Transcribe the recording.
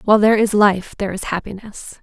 While there is life, there is happiness.